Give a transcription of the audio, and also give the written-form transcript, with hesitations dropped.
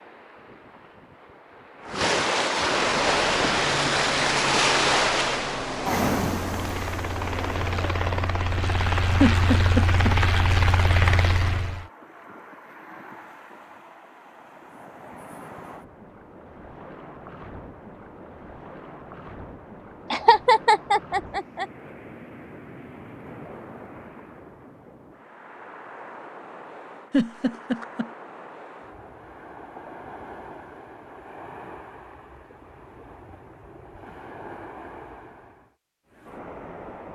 (no speech)